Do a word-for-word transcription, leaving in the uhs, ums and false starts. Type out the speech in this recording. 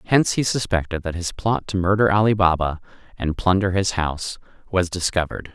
Hence he suspected that his plot to murder Ali Baba and plunder his house was discovered.